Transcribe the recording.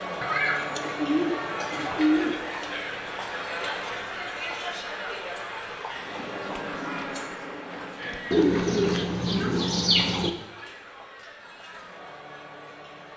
(no speech)